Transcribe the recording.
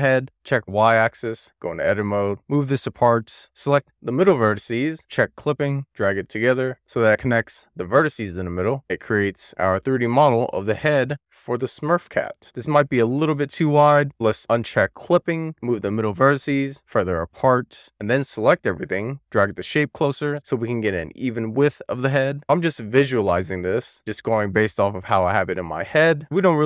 head, check Y-axis, go into edit mode, move this to parts, select the middle vertices, check clipping, drag it together so that it connects the vertices in the middle. It creates our 3D model of the head for the Smurf cat. This might be a little bit too wide. Let's uncheck clipping, move the middle vertices further apart, and then select everything, drag the shape closer so we can get an even width of the head. I'm just visualizing this, just going based off of how I have it in my head. We don't really